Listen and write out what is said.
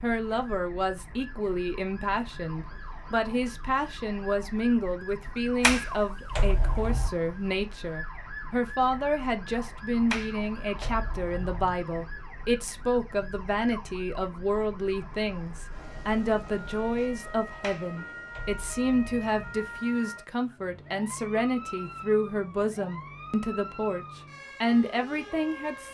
Her lover was equally impassioned, but his passion was mingled with feelings of a coarser nature. Her father had just been reading a chapter in the Bible. It spoke of the vanity of worldly things and of the joys of heaven. It seemed to have diffused comfort and serenity through her bosom into the porch, and everything had